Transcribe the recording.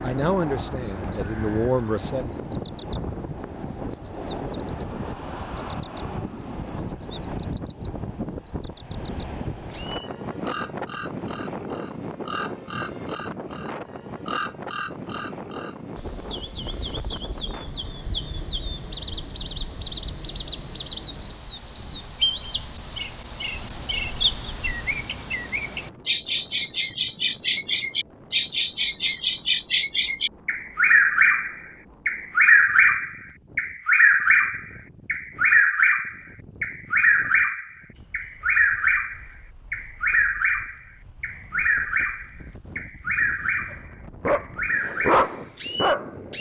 I now understand that in the warm reception